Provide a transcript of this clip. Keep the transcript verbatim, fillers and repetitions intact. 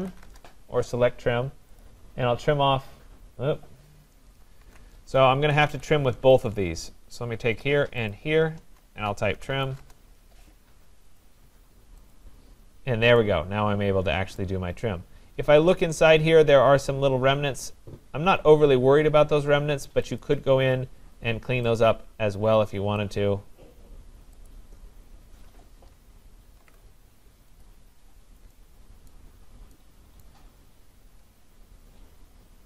or select trim, and I'll trim off. Oh. So I'm going to have to trim with both of these. So let me take here and here, and I'll type trim. And there we go. Now I'm able to actually do my trim. If I look inside here, there are some little remnants. I'm not overly worried about those remnants, but you could go in and clean those up as well if you wanted to.